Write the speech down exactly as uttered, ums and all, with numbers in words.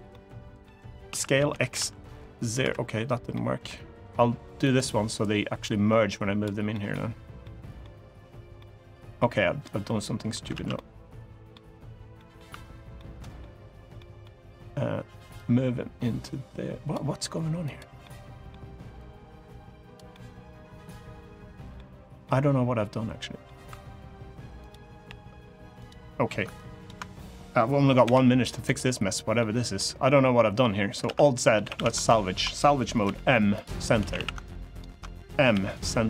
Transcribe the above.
Scale X zero. Okay, that didn't work. I'll do this one so they actually merge when I move them in here then. Okay, I've, I've done something stupid now. Uh, move them into there. What, what's going on here? I don't know what I've done actually. Okay. I've only got one minute to fix this mess, whatever this is. I don't know what I've done here. So Alt Z, let's salvage. Salvage mode, M, center. M, center.